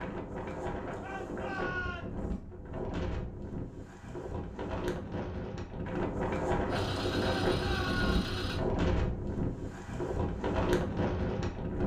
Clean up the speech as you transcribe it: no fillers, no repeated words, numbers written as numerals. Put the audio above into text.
(no speech)